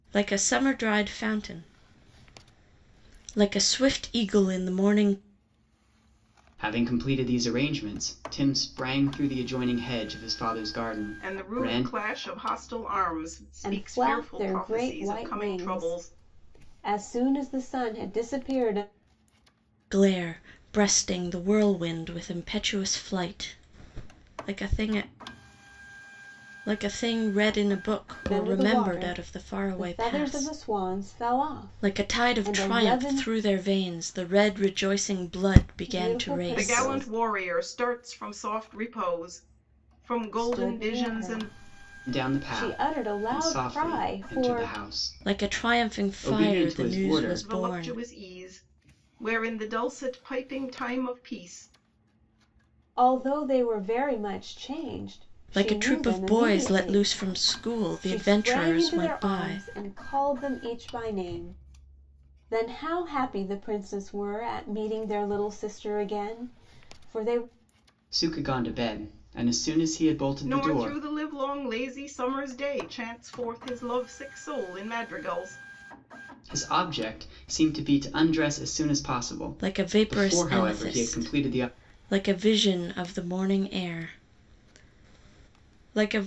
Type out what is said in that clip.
like a summer-dried fountain, like a swift eagle in the morning. Having completed these arrangements, Tim sprang through the adjoining hedge of his father's garden, and the rude clash of hostile arms speaks fearful prophecies of coming troubles. As soon as the sun had disappeared, glare, breasting the whirlwind with impetuous flight, like a thing read in a book or remembered out of the faraway past. The feathers of the swans fell off. Like a tide of triumph through their veins, the red rejoicing blood began to race. The gallant warrior starts from soft repose, from golden visions and down the path. She uttered a loud cry for the house. Like a triumphing fire, the news was born. Voluptuous ease, wherein the dulcet piping time of peace. Although they were very much changed, like a troop of boys let loose from school, the adventurers went by and called them each by name. Then how happy the princes were at meeting their little sister again, for they... Sooke had gone to bed, and as soon as he had bolted the door... Nor through the livelong lazy summer's day chants forth his love-sick soul in madrigals. His object seemed to be to undress as soon as possible. Like a vaporous amethyst. Before, however, he had completed the... Like a vision of the morning air. Like a